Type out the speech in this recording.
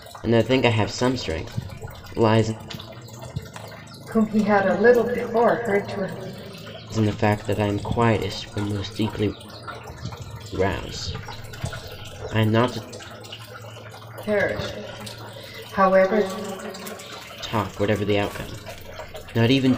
And I think I have some strength. Lies whom he had a little before heard to it. In the fact that I am quietest when most deeply roused. I am not to perish. However, talk whatever the outcome. Not even